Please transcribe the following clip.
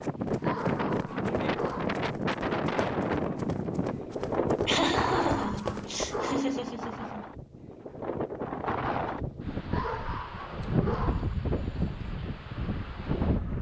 (no speech)